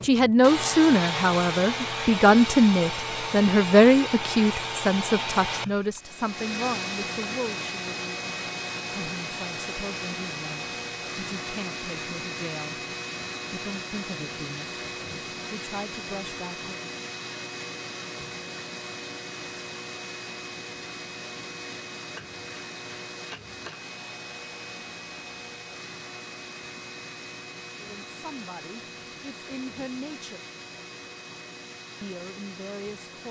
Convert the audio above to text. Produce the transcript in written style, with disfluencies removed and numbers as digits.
She had no sooner, however, begun to knit than her very acute sense of touch noticed something wrong with the wool she was weaving. "For heaven's sake, suppose they do run it, and you can't take her to jail. But don't think of it, dear." He tried to brush back her somebody. It's in her nature. Here in various